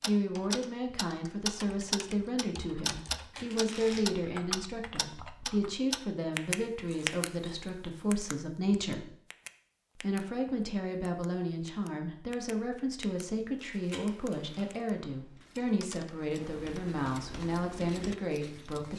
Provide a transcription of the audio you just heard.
He rewarded mankind for the services they rendered to him. He was their leader and instructor. He achieved for them the victories over the destructive forces of nature. In a fragmentary Babylonian charm, there is a reference to a sacred tree or bush at Eridu. Gurney separated the river mouths when Alexander the Great broke the